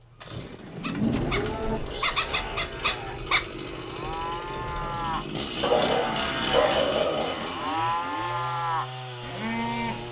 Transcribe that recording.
(no speech)